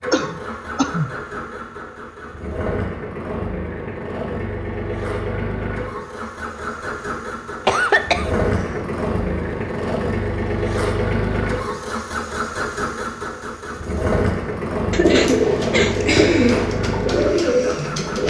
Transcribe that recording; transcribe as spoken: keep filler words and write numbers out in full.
(no speech)